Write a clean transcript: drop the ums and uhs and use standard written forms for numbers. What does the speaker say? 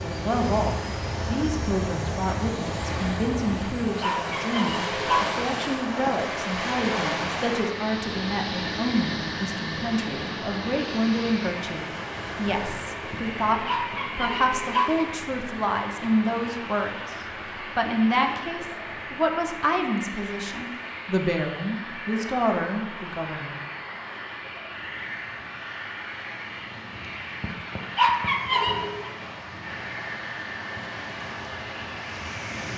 Above all, these pilgrims brought with them convincing proofs of their journey of collection of relics and polygrams such as are to be met with only in Eastern countries, of great wonder and virtue. Yes, he thought, perhaps the whole truth lies in those words. But in that case, what was Ivan's position? The Baron, his daughter, the governor.